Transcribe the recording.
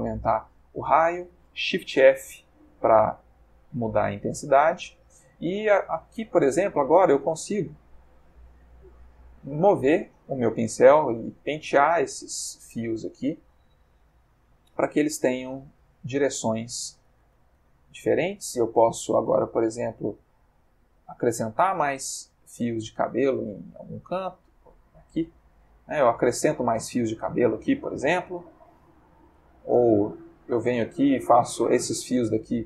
aumentar o raio, Shift F para mudar a intensidade. E aqui, por exemplo, agora eu consigo mover o meu pincel e pentear esses fios aqui para que eles tenham direções diferentes. Eu posso agora, por exemplo, acrescentar mais fios de cabelo em algum canto, aqui. Eu acrescento mais fios de cabelo aqui, por exemplo. Ou eu venho aqui e faço esses fios daqui